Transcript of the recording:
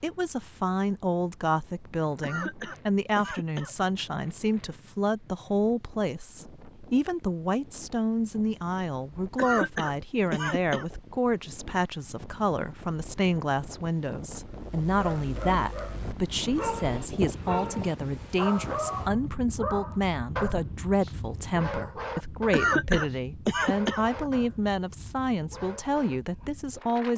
It was a fine old Gothic building, and the afternoon sunshine seemed to flood the whole place. Even the white stones in the aisle were glorified here and there with gorgeous patches of color from the stained glass windows. And not only that, but she says he is altogether a dangerous, unprincipled man with a dreadful temper, with great rapidity. And I believe men of science will tell you that this is always